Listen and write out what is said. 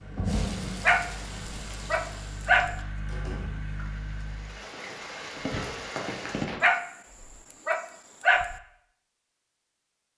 (no speech)